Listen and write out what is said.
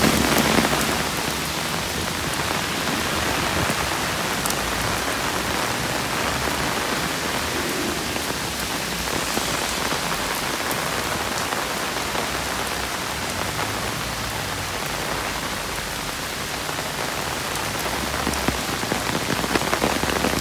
(no speech)